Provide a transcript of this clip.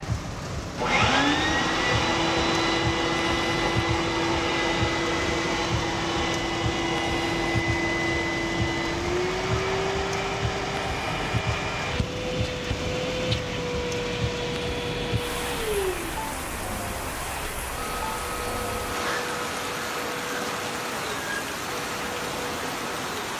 (no speech)